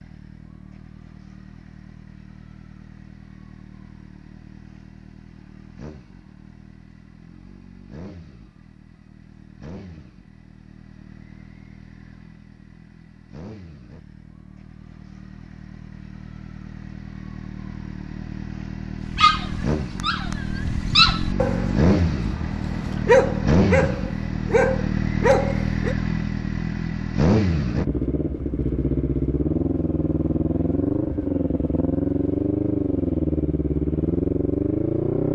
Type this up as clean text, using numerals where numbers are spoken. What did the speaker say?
(no speech)